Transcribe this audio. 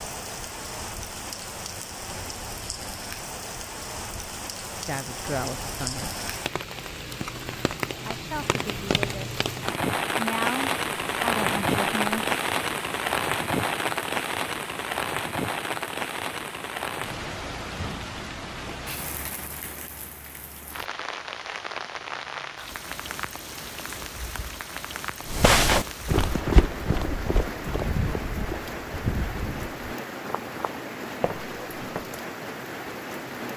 Savage growl of thunder. I shall forgive you later. Now, I don't want to look more.